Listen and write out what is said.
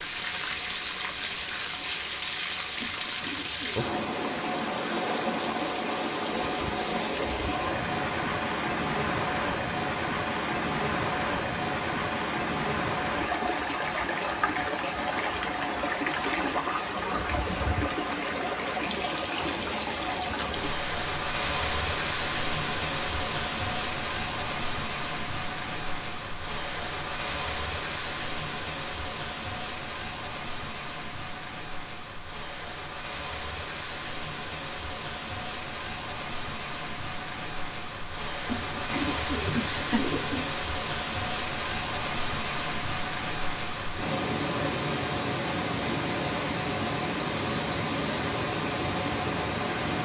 (no speech)